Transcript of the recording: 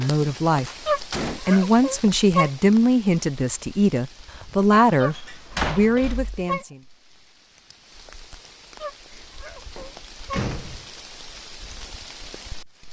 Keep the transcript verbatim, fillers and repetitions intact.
mode of life. And once when she had dimly hinted this to Edith, the latter, wearied with dancing,